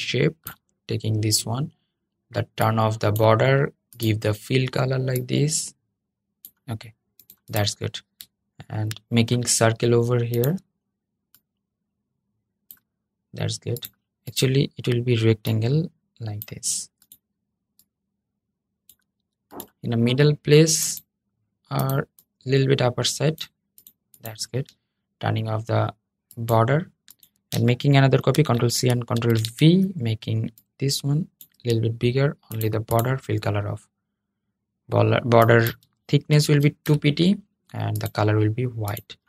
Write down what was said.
shape, taking this one, the turn of the border, give the fill color like this. Okay, that's good. And making circle over here, that's good. Actually it will be rectangle like this. In a middle place or little bit upper side, that's good. Turning off the border and making another copy, Ctrl+C and Ctrl+V, making this one a little bit bigger, only the border, fill color off. Border thickness will be 2 pt and the color will be white.